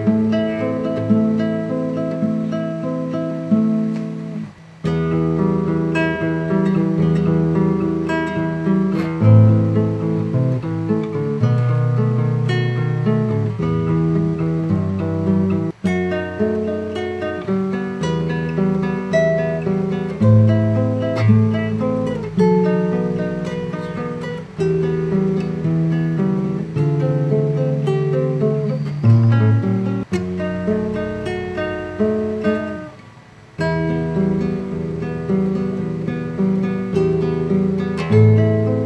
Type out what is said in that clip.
(no speech)